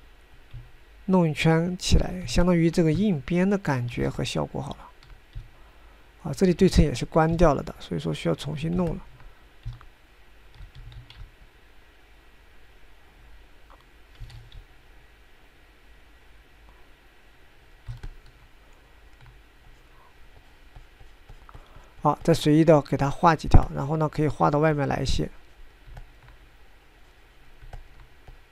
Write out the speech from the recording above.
弄一圈起来，相当于这个印边的感觉和效果好了。这里对称也是关掉了的，所以说需要重新弄了。好，再随意的给它画几条，然后呢，可以画到外面来一些。